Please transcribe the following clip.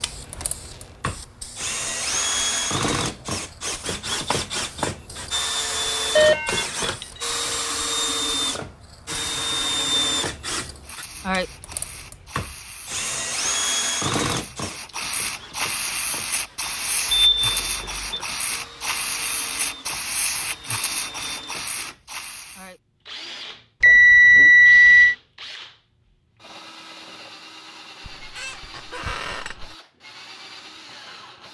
All right.